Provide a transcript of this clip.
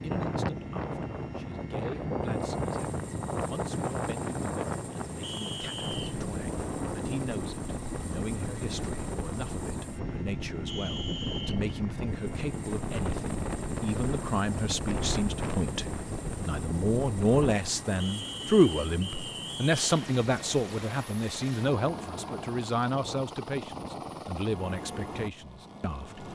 In an instant after, she was gay and gladsome as ever, once more bending the bow and making the catapult twang, and he knows it, knowing her history, or enough of it, her nature as well, to make him think her capable of anything, even the crime her speech seems to point to, neither more nor less than... True, Olymp. Unless something of that sort were to happen, there seems no help for us but to resign ourselves to patience and live on expectations.